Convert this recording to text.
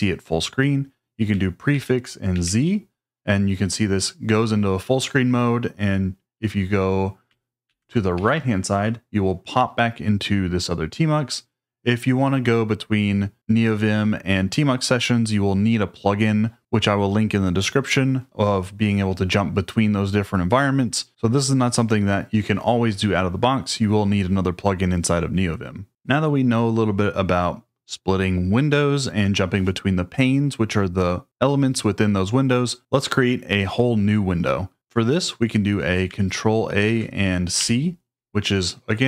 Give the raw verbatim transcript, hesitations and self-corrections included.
see it full screen. You can do prefix and Z, and you can see this goes into a full screen mode. And if you go to the right hand side, you will pop back into this other Tmux. If you want to go between NeoVim and Tmux sessions, you will need a plugin, which I will link in the description, of being able to jump between those different environments. So this is not something that you can always do out of the box. You will need another plugin inside of NeoVim. Now that we know a little bit about splitting windows and jumping between the panes, which are the elements within those windows, let's create a whole new window. For this, we can do a Control A and C, which is, again,